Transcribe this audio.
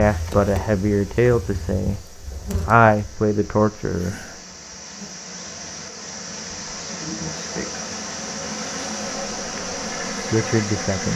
asked but a heavier tale to say. I slay the torturer. Richard II.